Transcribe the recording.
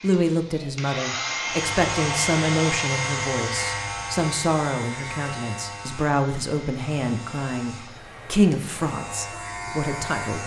Louis looked at his mother, expecting some emotion in her voice, some sorrow in her countenance, his brow with his open hand, crying, "King of France, what a title!"